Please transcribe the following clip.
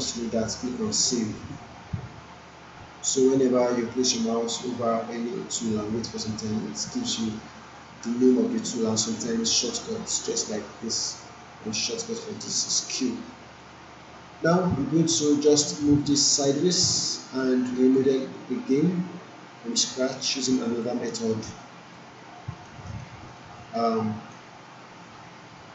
that click on save. So whenever you place your mouse over any tool and wait for some time, it gives you the name of the tool and sometimes shortcuts, just like this. And shortcut for this is Q. Now I'm going to just move this sideways and remodel again from scratch using another method.